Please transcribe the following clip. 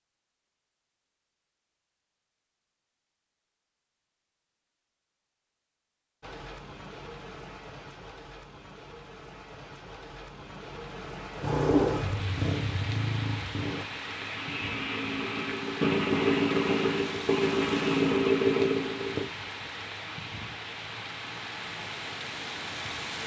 (no speech)